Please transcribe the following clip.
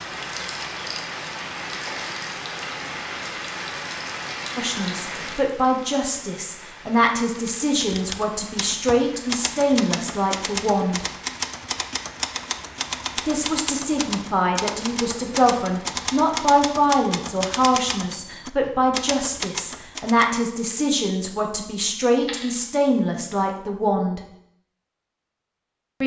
But by justice, and that his decisions were to be straight and stainless like the wand. This was to signify that he was to govern, not by violence or harshness, but by justice, and that his decisions were to be straight and stainless like the wand.